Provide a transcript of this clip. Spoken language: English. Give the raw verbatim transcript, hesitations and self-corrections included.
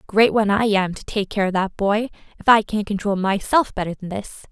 Great one I am to take care of that boy, if I can't control myself better than this.